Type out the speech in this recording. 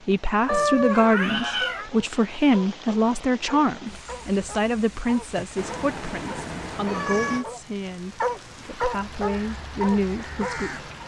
He passed through the gardens, which for him had lost their charm, and the sight of the princess's footprints on the golden sand, the pathway renewed his grief.